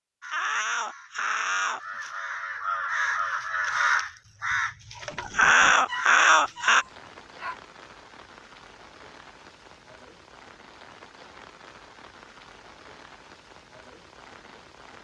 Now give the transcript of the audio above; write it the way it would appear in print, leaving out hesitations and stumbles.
(no speech)